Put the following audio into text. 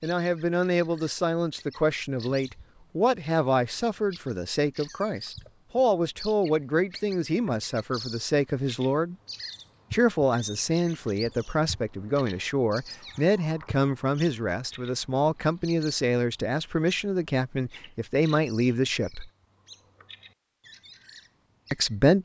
and I have been unable to silence the question of late, what have I suffered for the sake of Christ? Paul was told what great things he must suffer for the sake of his Lord. Cheerful as a sand flea at the prospect of going ashore, Ned had come from his rest with a small company of the sailors to ask permission of the captain if they might leave the ship. Bent